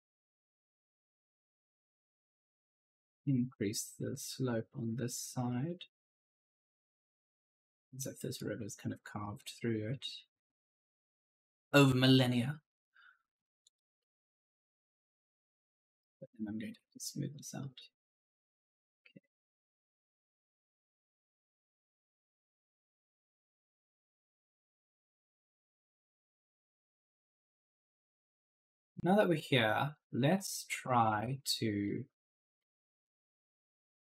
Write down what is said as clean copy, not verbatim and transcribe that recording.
increase the slope on this side, as if this river is kind of carved through it over millennia. But then I'm going to have to smooth this out. Okay. Now that we're here, let's try to